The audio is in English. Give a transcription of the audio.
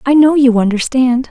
I know you understand.